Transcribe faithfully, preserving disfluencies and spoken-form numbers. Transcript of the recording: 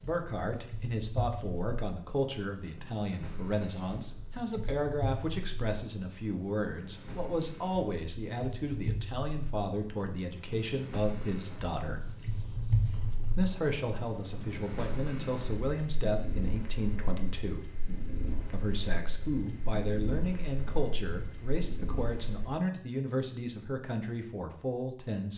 Burckhardt, in his thoughtful work on the culture of the Italian Renaissance, has a paragraph which expresses in a few words what was always the attitude of the Italian father toward the education of his daughter. Miss Herschel held this official appointment until Sir William's death in eighteen twenty-two. Of her sex, who, by their learning and culture, graced the courts and honored the universities of her country for full ten